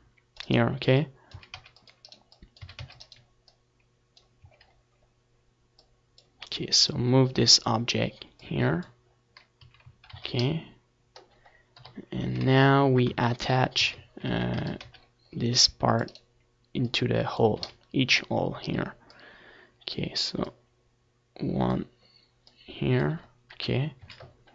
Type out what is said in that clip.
here. Okay, so move this object here. Okay, and now we attach this part into the hole, each hole here. Okay, so one here. Okay,